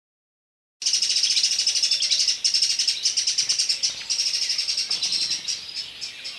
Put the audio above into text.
(no speech)